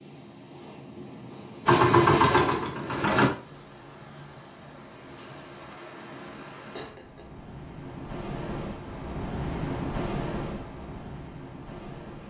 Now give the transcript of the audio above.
(no speech)